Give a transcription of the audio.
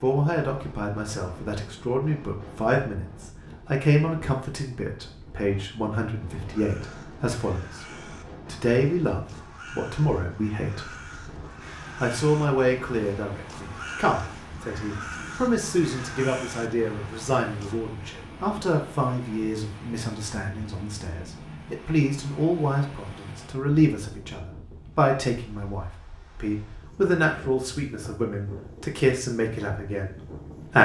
Before I had occupied myself with that extraordinary book 5 minutes, I came on a comforting bit, page 158, as follows. Today we love what tomorrow we hate. I saw my way clear directly. Come, said he, promise Susan to give up this idea of resigning the wardenship. After 5 years of misunderstandings on the stairs, it pleased an all-wise Providence to relieve us of each other by taking my wife, P, with the natural sweetness of women, to kiss and make it up again.